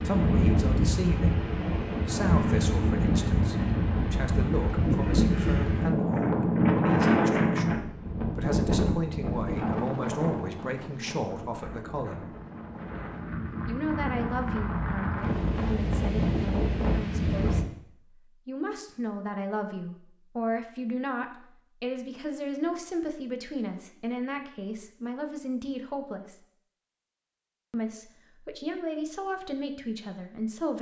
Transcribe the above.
Tumbleweed are deceiving. Sow thistle, for instance, which has the look of promising firm hand-holding and easy extraction, but has a disappointing way of almost always breaking short off at the collar. You know that I love you, Margaret. I even said it in a low pronounced voice. You must know that I love you. Or if you do not, it is because there is no sympathy between us, and in that case my love is indeed hopeless. Promise which young ladies so often make to each other, and so